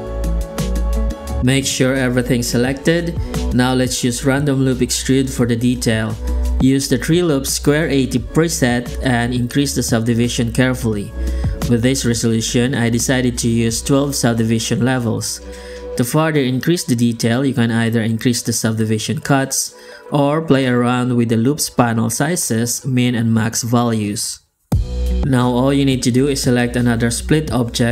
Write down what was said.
Make sure everything's selected. Now let's use random loop extrude for the detail. Use the 3-loop square 80 preset and increase the subdivision carefully. With this resolution, I decided to use 12 subdivision levels. To further increase the detail, you can either increase the subdivision cuts or play around with the loop's panel sizes, min and max values. Now all you need to do is select another split object